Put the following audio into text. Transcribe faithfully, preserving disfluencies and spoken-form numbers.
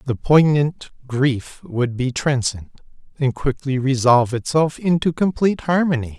The poignant grief would be transient and quickly resolve itself into complete harmony.